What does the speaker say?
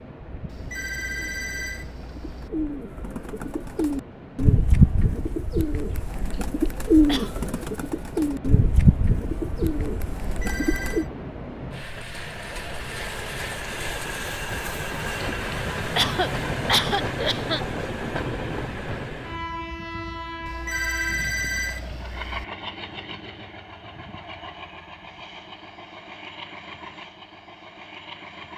(no speech)